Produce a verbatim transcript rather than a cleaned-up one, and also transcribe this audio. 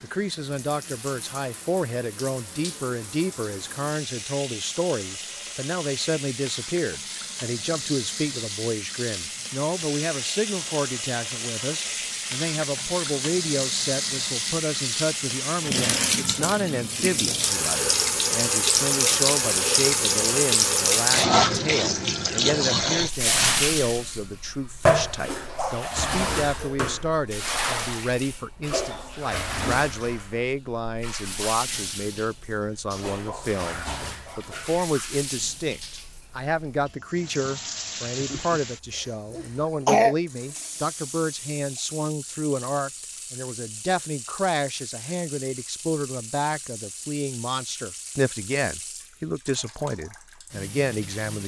The creases on Doctor Bert's high forehead had grown deeper and deeper as Carnes had told his story, but now they suddenly disappeared, and he jumped to his feet with a boyish grin. No, but we have a signal corps detachment with us, and they have a portable radio set which will put us in touch with the Army again. It's not an amphibian, he muttered, as is clearly shown by the shape of the limbs and the lack of tail, and yet it appears to have scales of the true fish type. Don't speak after we've started, and be ready for instant flight. Gradually, vague lines and blotches made their appearance on one of the films, but the form was indistinct. I haven't got the creature or any part of it to show, and no one will believe me. Doctor Bert's hand swung through an arc, and there was a deafening crash as a hand grenade exploded on the back of the fleeing monster. Sniffed again. He looked disappointed, and again examined the